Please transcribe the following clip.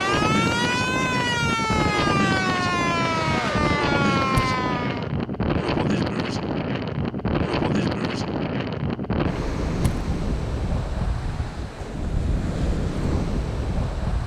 (no speech)